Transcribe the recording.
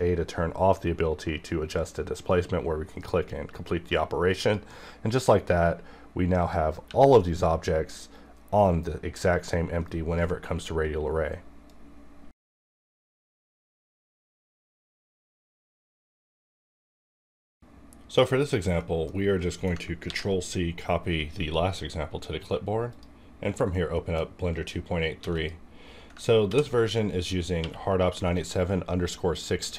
A to turn off the ability to adjust the displacement, where we can click and complete the operation. And just like that, we now have all of these objects on the exact same empty whenever it comes to radial array. So for this example, we are just going to Control-C copy the last example to the clipboard, and from here open up Blender 2.83. So this version is using HardOps 987_16